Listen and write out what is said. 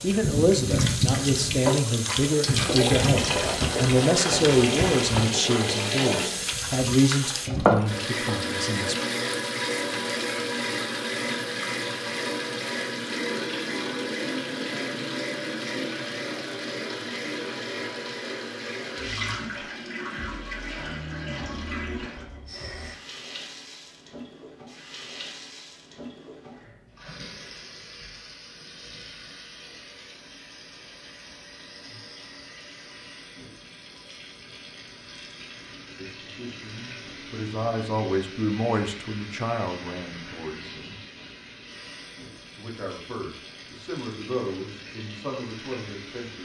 Even Elizabeth, notwithstanding her bigger and bigger health, and the necessary wars in which she was engaged, had reason to complain of the confidence in this. But his eyes always grew moist when the child ran towards him. To which I referred, similar to those in some of the 20th century.